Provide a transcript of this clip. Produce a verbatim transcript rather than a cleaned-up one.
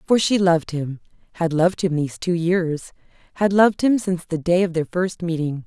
For she loved him, had loved him these two years, had loved him since the day of their first meeting.